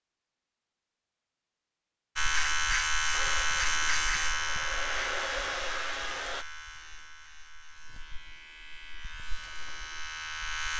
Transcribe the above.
(no speech)